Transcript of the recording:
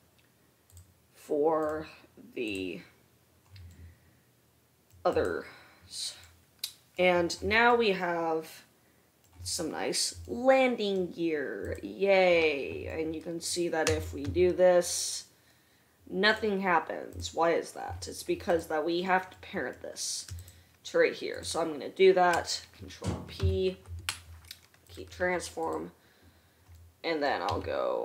for the others. And now we have some nice landing gear. Yay! And you can see that if we do this, nothing happens. Why is that? It's because that we have to parent this to right here. So I'm going to do that. Control P, keep transform, and then I'll go